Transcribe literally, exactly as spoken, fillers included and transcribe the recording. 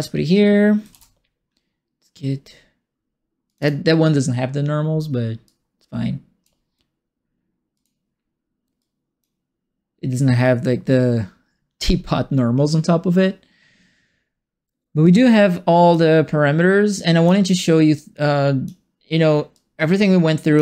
Let's put it here. Let's get that. That one doesn't have the normals, but it's fine. It doesn't have like the teapot normals on top of it. But we do have all the parameters, and I wanted to show you, uh, you know, everything we went through